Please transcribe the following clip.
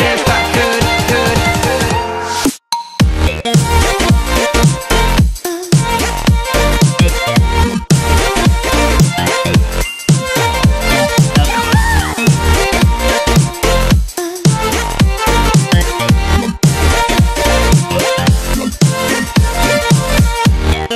Feels that good, good, good.